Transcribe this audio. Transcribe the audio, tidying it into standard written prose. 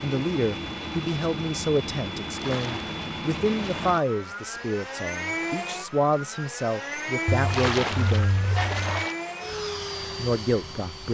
And the leader, who beheld me so attent, exclaimed, "Within the fires the spirits are, each swathes himself with that wherewith he burns, nor guilt doth